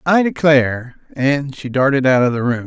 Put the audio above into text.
I declare, and she darted out of the room.